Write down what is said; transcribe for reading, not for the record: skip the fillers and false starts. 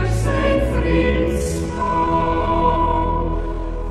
(no speech)